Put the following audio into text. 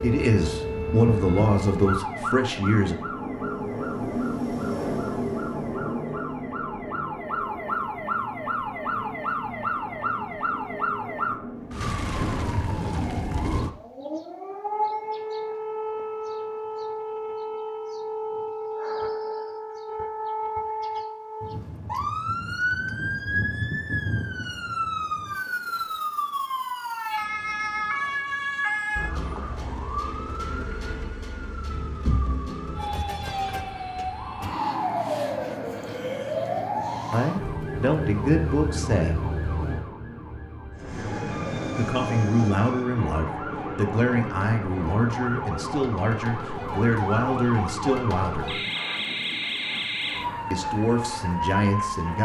It is one of the laws of those fresh years. Don't the good book say? The coughing grew louder and louder. The glaring eye grew larger and still larger, glared wilder and still wilder. His dwarfs and giants and